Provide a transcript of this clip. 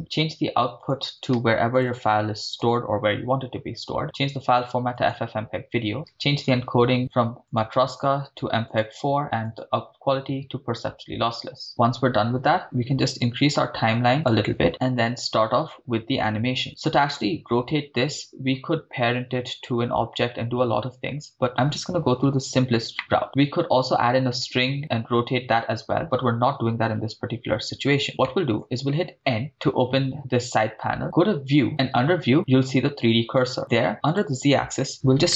change the output to wherever your file is stored or where you want it to be stored, change the file format to FFmpeg video, change the encoding from Matroska to MPEG-4 and the output quality to perceptually lossless. Once we're done with that, we can just increase our timeline a little bit and then start off with the animation. So to actually rotate this, we could parent it to an object and do a lot of things, but I'm just going to go through the simplest route. We could also add in a string and rotate that as well, but we're not doing that in this particular situation. What we'll do is we'll hit N to open this side panel, go to View, and under View, you'll see the 3D cursor. There, under the Z-axis, we'll just